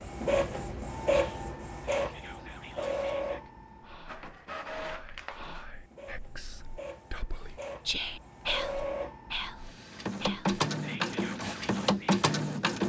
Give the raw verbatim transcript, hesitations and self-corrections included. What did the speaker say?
X W J L L L.